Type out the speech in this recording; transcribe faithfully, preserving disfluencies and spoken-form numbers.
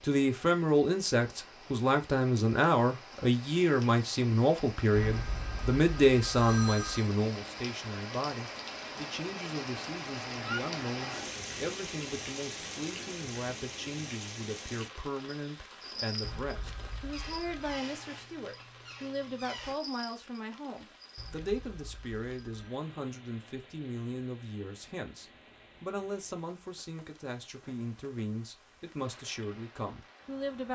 To the ephemeral insect, whose lifetime is an hour, a year might seem an awful period. The midday sun might seem a normal stationary body. The changes of the seasons may be unknown. Everything but the most fleeting and rapid changes would appear permanent and at rest. It was hired by a Mister Stewart, who lived about twelve miles from my home. The date of this period is one hundred fifty million of years hence, but unless some unforeseen catastrophe intervenes, it must assuredly come. Who lived about